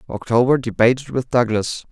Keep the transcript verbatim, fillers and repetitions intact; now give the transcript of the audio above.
October debated with Douglas.